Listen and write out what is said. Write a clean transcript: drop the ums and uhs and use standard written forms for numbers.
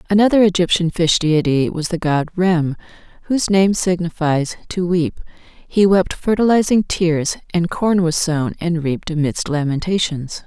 Another Egyptian fish deity was the god Rem, whose name signifies to weep. He wept fertilizing tears, and corn was sown and reaped amidst lamentations.